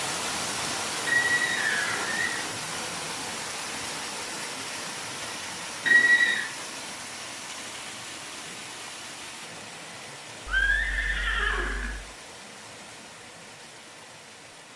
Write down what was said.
(no speech)